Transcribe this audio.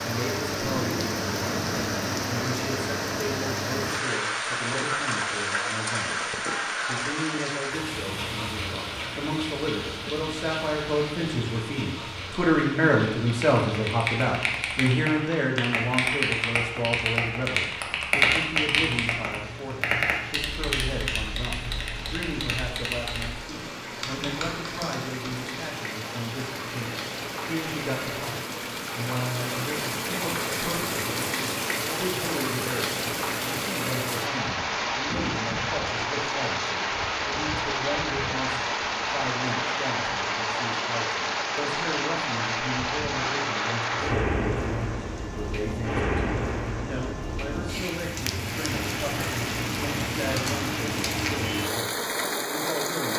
Amongst the litter, little sapphire-colored finches were feeding, twittering merrily to themselves as they hopped about, and here and there down the long table where sprawled the lady reveler, his empty oblivion fire before him, his curly head upon his arm, dreaming perhaps of last night's sleep, when neglected pride made him dispassionate with some distant things. Here he got the heart, and while I was waiting, people were perfect, always holding the earth, I see them for feet, and moving like touch of good silence, it leads to one great monster. 5 minutes down to the sea's parts. Those very ruffians between the oil and vision against the sea. No, but I was so late to bring the stuff when he said one thing. It was all good.